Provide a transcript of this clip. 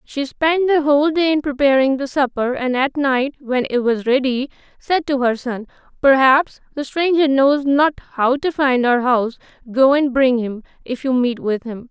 She spent the whole day in preparing the supper, and at night, when it was ready, said to her son, "Perhaps the stranger knows not how to find our house. Go and bring him, if you meet with him."